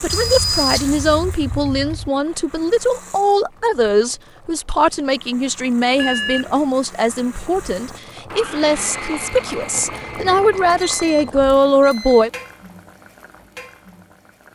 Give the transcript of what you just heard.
But when there's pride in his own people lends one to belittle all others, whose part in making history may have been almost as important, if less conspicuous, then I would rather say a girl or a boy.